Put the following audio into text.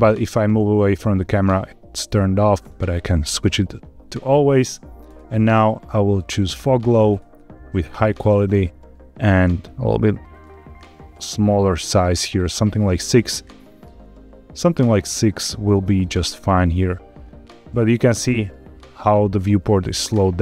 but if I move away from the camera, it's turned off, but I can switch it to always. And now I will choose fog glow with high quality and a little bit smaller size here, something like 6. Something like 6 will be just fine here. But you can see how the viewport is slowed